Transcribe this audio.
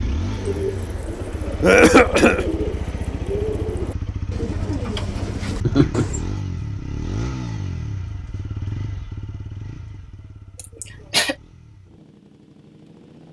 (no speech)